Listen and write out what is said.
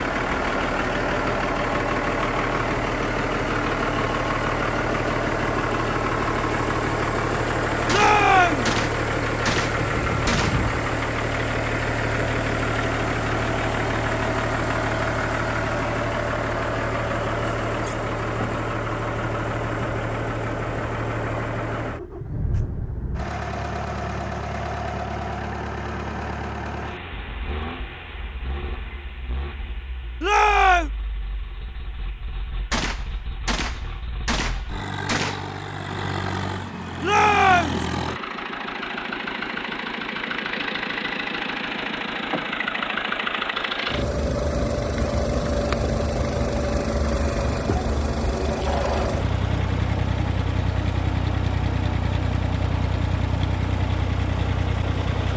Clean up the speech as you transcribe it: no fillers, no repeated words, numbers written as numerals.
(no speech)